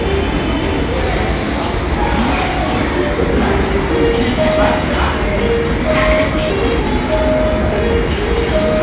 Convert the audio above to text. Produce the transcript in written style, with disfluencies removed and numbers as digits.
(no speech)